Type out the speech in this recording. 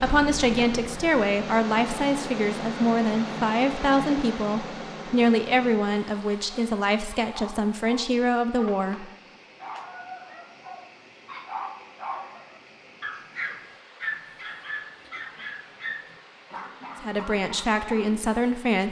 Upon this gigantic stairway are life-size figures of more than 5,000 people, nearly every one of which is a life sketch of some French hero of the war. Had a branch factory in southern France